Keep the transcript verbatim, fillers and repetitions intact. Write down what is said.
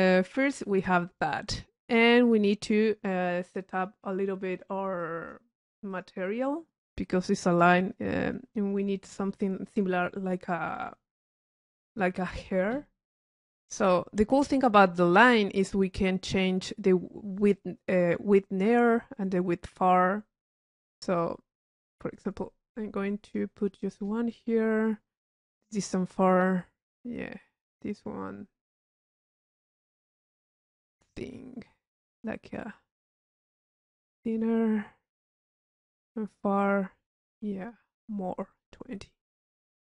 Uh, first, we have that. And we need to uh, set up a little bit our material because it's a line, uh, and we need something similar like a like a hair. So the cool thing about the line is we can change the width, uh, width near and the width far. So, for example, I'm going to put just one here. This one far, yeah, this one thing. Like a thinner and far, yeah, more twenty.